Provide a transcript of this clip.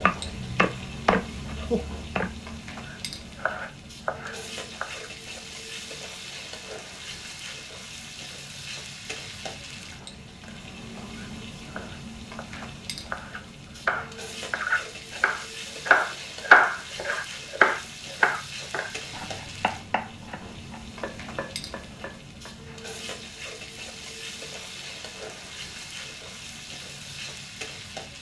(no speech)